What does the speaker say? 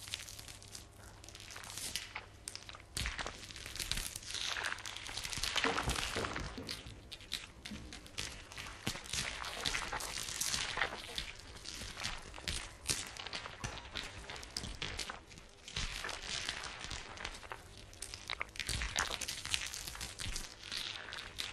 (no speech)